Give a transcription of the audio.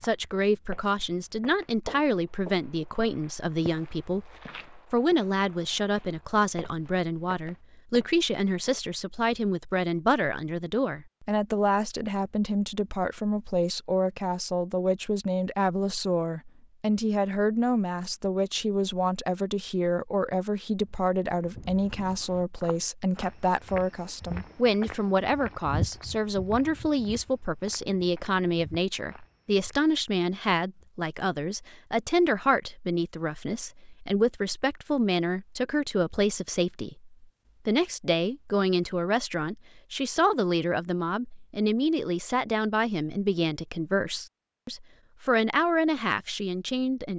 Such grave precautions did not entirely prevent the acquaintance of the young people, for when a lad was shut up in a closet on bread and water, Lucretia and her sister supplied him with bread and butter under the door. And at the last it happened him to depart from a place or a castle, the which was named Avallisure, and he had heard no mass, the which he was wont ever to hear, or ever he departed out of any castle or place, and kept that for a custom. Wind, from whatever cause, serves a wonderfully useful purpose in the economy of nature. The astonished man had, like others, a tender heart beneath the roughness, and with respectful manner took her to a place of safety. The next day, going into a restaurant, she saw the leader of the mob, and immediately sat down by him and began to converse. For an hour and a half she enchained and